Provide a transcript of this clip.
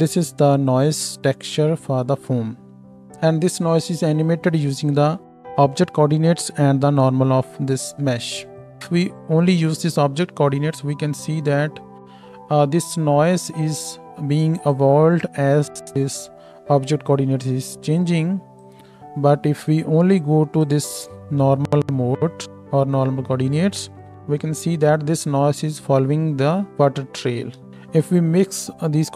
This is the noise texture for the foam, and this noise is animated using the object coordinates and the normal of this mesh. If we only use this object coordinates, we can see that this noise is being evolved as this object coordinates is changing. But if we only go to this normal mode or normal coordinates, we can see that this noise is following the water trail. If we mix these